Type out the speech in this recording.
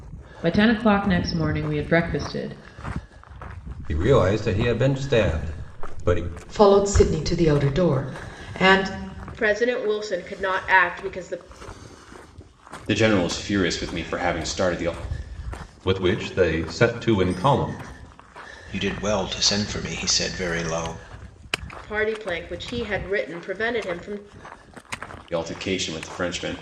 By 10 o'clock next morning, we had breakfasted. He realized that he had been stabbed, but he followed Sidney to the outer door, and President Wilson could not act because the general was furious with me for having started the... With which they set to in column. You did well to send for me, he said very low. Party plank which he had written prevented him from... The altercation with the Frenchman.